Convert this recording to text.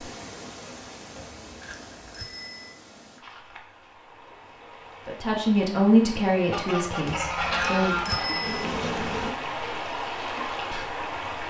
but touching it only to carry it to his case.